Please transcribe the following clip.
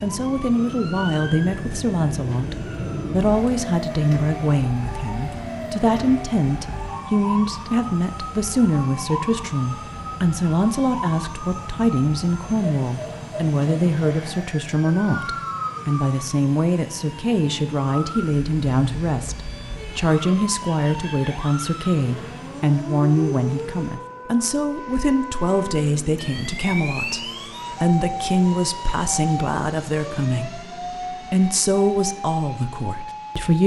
And so within a little while they met with Sir Launcelot, that always had Dame Bragwaine with him. To that intent he means to have met the sooner with Sir Tristram. And Sir Launcelot asked what tidings in Cornwall, and whether they heard of Sir Tristram or not. And by the same way that Sir Kay should ride, he laid him down to rest, charging his squire to wait upon Sir Kay, and warn me when he cometh. And so within 12 days they came to Camelot, and the king was passing glad of their coming, and so was all the court. For